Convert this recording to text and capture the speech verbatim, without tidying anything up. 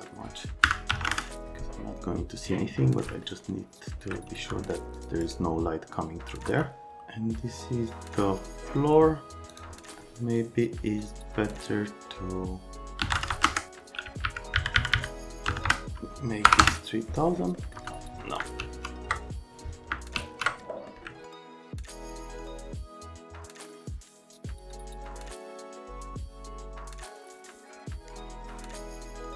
much because I'm not going to see anything, but I just need to be sure that there is no light coming through there. And this is the floor. Maybe it's better to make it three thousand. No.